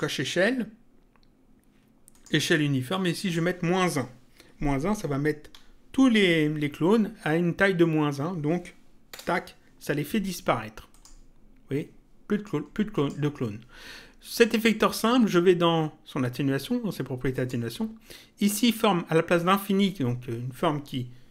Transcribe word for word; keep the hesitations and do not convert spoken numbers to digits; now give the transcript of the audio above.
coche échelle, échelle uniforme, et ici je vais mettre moins un. Moins un, ça va mettre tous les, les clones à une taille de moins un, donc, tac, ça les fait disparaître. Vous voyez, plus de clones. Plus de clones, de clones. Cet effecteur simple, je vais dans son atténuation, dans ses propriétés d'atténuation. Ici, forme à la place d'infini, donc une forme qui